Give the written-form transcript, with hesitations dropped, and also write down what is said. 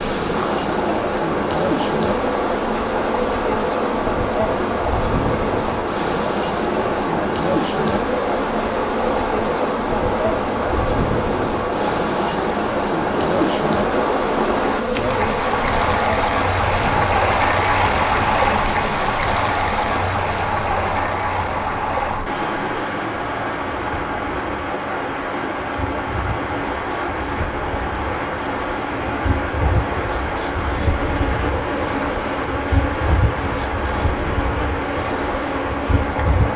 (no speech)